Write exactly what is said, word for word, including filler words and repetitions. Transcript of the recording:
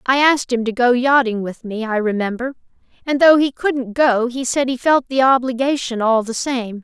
I asked him to go yachting with me, I remember, and though he couldn't go, he said he felt the obligation all the same.